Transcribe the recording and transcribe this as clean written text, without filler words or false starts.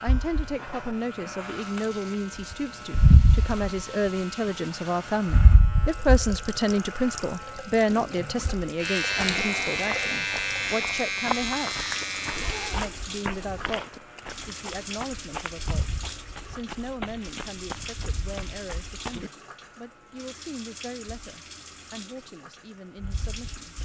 I intend to take proper notice of the ignoble means he stoops to come at his early intelligence of our family. If persons pretending to principle bear not their testimony against unprincipled action, what check can they have? Next, being without fault is the acknowledgement of a fault, since no amendment can be accepted where an error is defended. But you will see in this very letter, and haughtiness even in his submission.